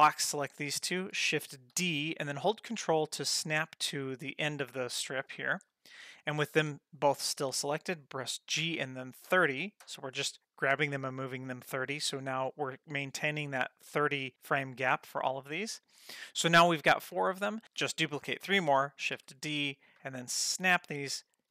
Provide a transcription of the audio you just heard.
lock select these two, Shift D, and then hold Control to snap to the end of the strip here. And with them both still selected, press G and then 30. So we're just grabbing them and moving them 30. So now we're maintaining that 30 frame gap for all of these. So now we've got 4 of them. Just duplicate 3 more, Shift D, and then snap these